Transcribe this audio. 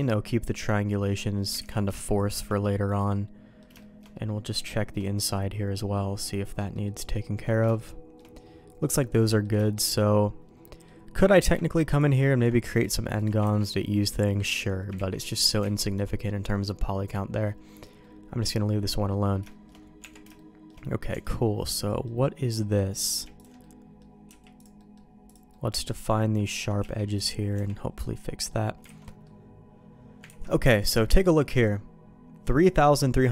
you know, keep the triangulations kind of forced for later on. And we'll just check the inside here as well, see if that needs taken care of. Looks like those are good, so could I technically come in here and maybe create some n-gons to ease things? Sure, but it's just so insignificant in terms of poly count there. I'm just going to leave this one alone. Okay, cool. So what is this? Let's define these sharp edges here and hopefully fix that. Okay, so take a look here. 3,300